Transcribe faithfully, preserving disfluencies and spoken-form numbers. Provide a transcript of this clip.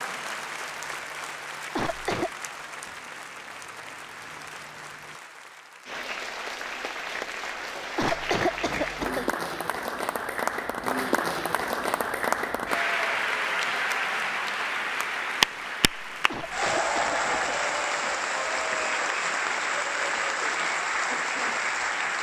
(no speech)